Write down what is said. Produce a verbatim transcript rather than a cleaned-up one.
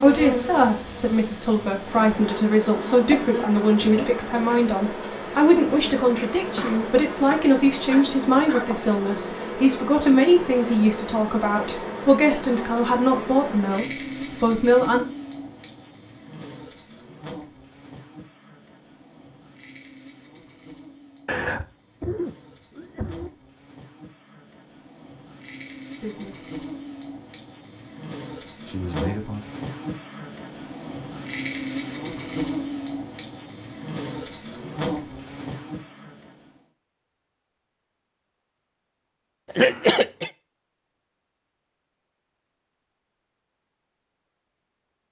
"Oh dear, sir," said Missus Tulliver, frightened at a result so different from the one she had fixed her mind on, "I wouldn't wish to contradict you, but it's like enough he's changed his mind with this illness; he's forgotten many things he used to talk about." For guest and co. had not brought the milk. Both Mill and business. She was laid upon.